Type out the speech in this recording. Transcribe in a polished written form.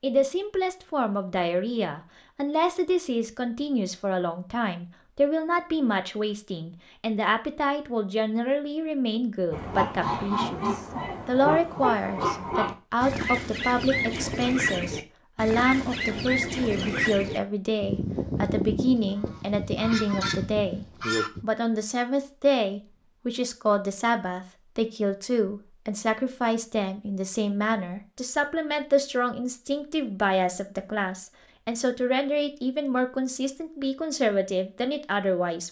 In the simplest form of diarrhea, unless the disease continues for a long time, there will not be much wasting, and the appetite will generally remain good but capricious. The law requires that out of the public expenses a lamb of the first year be killed every day, at the beginning and at the ending of the day. But on the 7th day, which is called the Sabbath, they kill 2, and sacrifice them in the same manner, to supplement the strong instinctive bias of the class, and so to render it even more consistently conservative than it otherwise